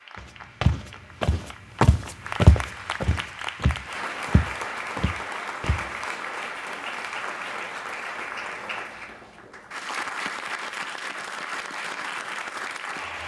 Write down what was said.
(no speech)